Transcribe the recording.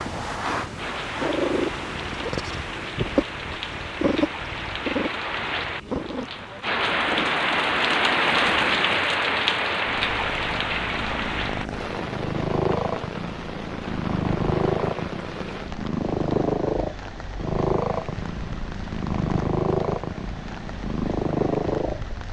(no speech)